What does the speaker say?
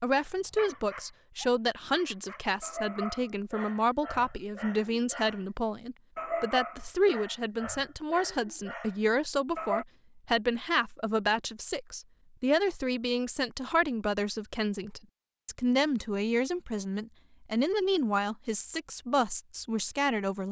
A reference to his books showed that hundreds of casts had been taken from a marble copy of Devine's Head of Napoleon, but that the 3 which had been sent to Morse Hudson a year or so before had been half of a batch of 6, the other 3 being sent to Harding Brothers of Kensington. He was condemned to a year's imprisonment, and in the meanwhile his 6 busts were scattered over